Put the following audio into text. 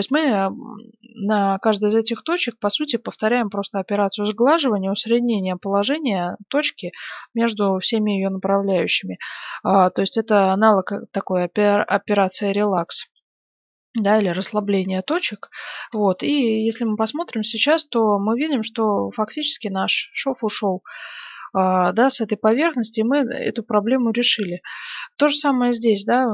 есть мы на каждой из этих точек, по сути, повторяем просто операцию сглаживания, усреднения положения точки между всеми ее направляющими. То есть это аналог такой операции релакс. Да, или расслабление точек. Вот. И если мы посмотрим сейчас, то мы видим, что фактически наш шов ушел, да, с этой поверхности, и мы эту проблему решили. То же самое здесь, да,